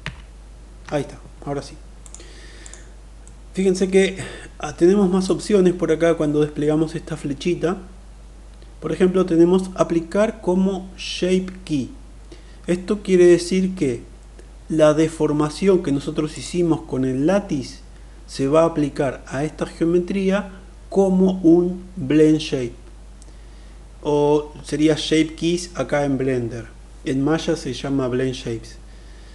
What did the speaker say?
Ahí está, ahora sí. Fíjense que tenemos más opciones por acá cuando desplegamos esta flechita. Por ejemplo, tenemos aplicar como shape key. Esto quiere decir que la deformación que nosotros hicimos con el látiz se va a aplicar a esta geometría como un blend shape. O sería shape keys acá en Blender. En Maya se llama blend shapes.